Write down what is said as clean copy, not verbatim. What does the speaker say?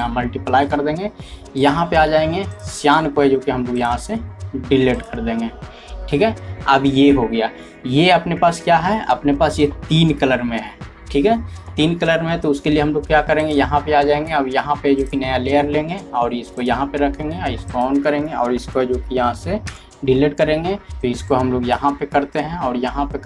यहाँ मल्टीप्लाई कर देंगे, यहाँ पे आ जाएंगे 96 जो कि हम लोग यहाँ से डिलीट कर देंगे। ठीक है, अब ये हो गया। ये अपने पास क्या है, अपने पास ये 3 कलर में है। ठीक है, 3 कलर में है, तो उसके लिए हम लोग क्या करेंगे, यहाँ पे आ जाएंगे। अब यहाँ पे जो कि नया लेयर लेंगे और इसको यहाँ पे रखेंगे, इसको ऑन करेंगे और इसको जो कि यहाँ से डिलीट करेंगे। तो इसको हम लोग यहाँ पे करते हैं और यहाँ पे